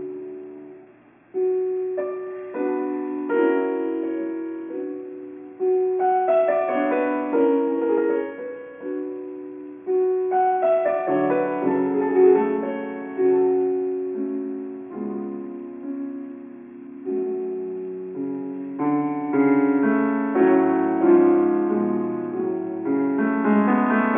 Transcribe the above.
(no speech)